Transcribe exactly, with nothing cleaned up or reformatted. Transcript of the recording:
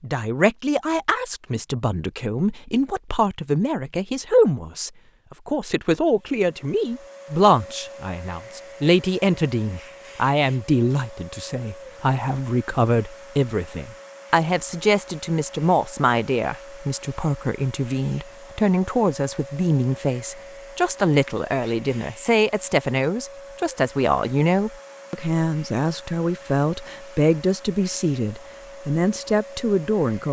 Directly I asked Mister Bundercombe in what part of America his home was. Of course it was all clear to me. "Blanche," I announced, "Lady Enterdean, I am delighted to say I have recovered everything." "I have suggested to Mister Moss, my dear," Mister Parker intervened, turning towards us with beaming face, "just a little early dinner, say at Stefano's, just as we are, you know." Shook hands, asked how we felt, begged us to be seated, and then stepped to a door and called